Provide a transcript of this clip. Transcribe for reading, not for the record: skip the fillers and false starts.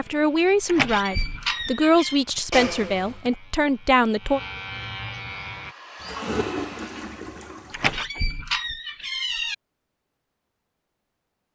After a wearisome drive, the girls reached Spencervale and turned down the tour.